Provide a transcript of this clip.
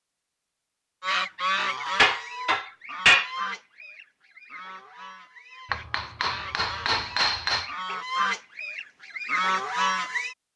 (no speech)